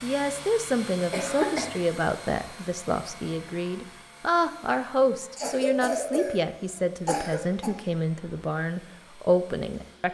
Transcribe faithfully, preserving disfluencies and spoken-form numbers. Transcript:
Yes, there's something of a sophistry about that, Veslovsky agreed. Ah, our host, so you're not asleep yet, he said to the peasant who came into the barn, opening it.